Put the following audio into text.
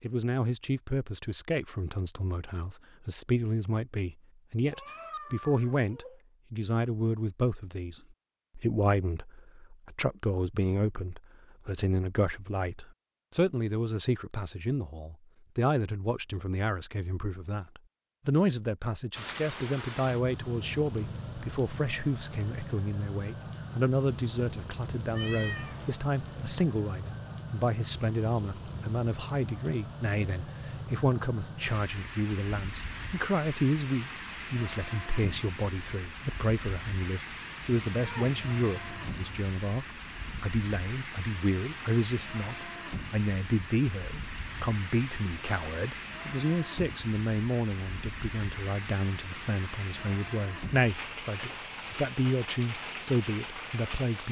It was now his chief purpose to escape from Tunstall Moat House as speedily as might be, and yet, before he went, he desired a word with both of these. It widened. A trapdoor was being opened, letting in a gush of light. Certainly there was a secret passage in the hall. The eye that had watched him from the arras gave him proof of that. The noise of their passage had scarce begun to die away towards Shoreby before fresh hoofs came echoing in their wake, and another deserter clattered down the road, this time a single rider, and by his splendid armour, a man of high degree. Nay then, if one cometh charging at you with a lance, and crieth he is weak, you must let him pierce your body through. But pray for her, Amulius. She was the best wench in Europe, was this Joan of Arc. I be lame, I be weary, I resist not. I ne'er did thee hurt. Come beat me, coward. It was near 6 in the May morning when Dick began to ride down into the fen upon his homeward way. Nay, cried Dick, if that be your tune, so be it, and that plagues